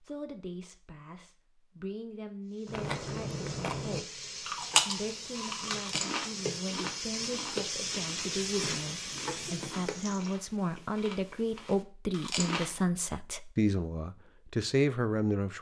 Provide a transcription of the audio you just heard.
So the days passed, bringing them neither heartache nor hope. And there came at last an evening when they turned their steps again to the woodland and sat down once more under the great oak tree in the sunset. To save her remnant of